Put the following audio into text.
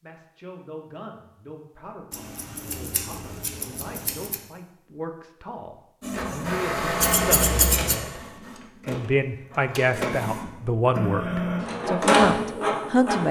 Master Joe, no gun, no powder, no knife, no fight works tall. And then I gasped out the one word. So hunt me.